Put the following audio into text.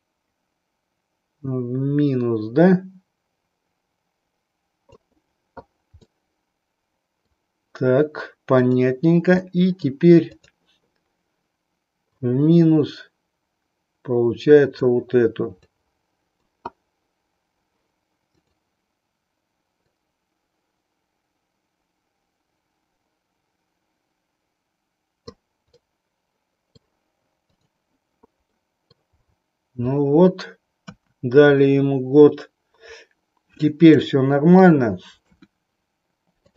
минус, да? Так, понятненько. И теперь в минус получается вот эту. Ну вот, дали ему год. Теперь все нормально.